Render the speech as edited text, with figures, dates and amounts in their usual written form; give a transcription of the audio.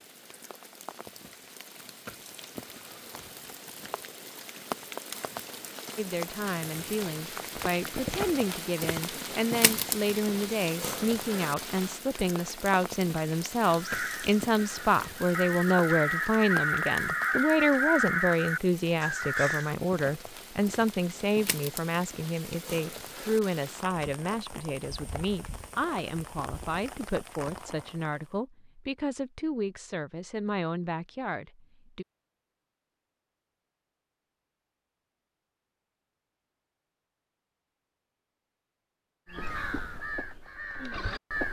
Their time and feelings by pretending to give in, and then later in the day sneaking out and slipping the sprouts in by themselves in some spot where they will know where to find them again. The waiter wasn't very enthusiastic over my order, and something saved me from asking him if they threw in a side of mashed potatoes with the meat. I am qualified to put forth such an article because of 2 weeks' service in my own backyard.